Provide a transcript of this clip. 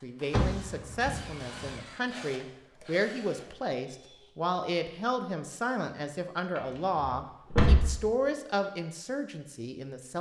prevailing successfulness in the country where he was placed, while it held him silent as if under a law, keep stores of insurgency in the